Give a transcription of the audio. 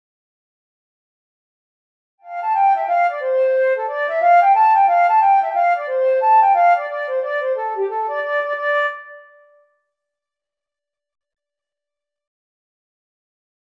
(no speech)